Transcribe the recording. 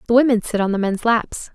The women sit on the men's laps.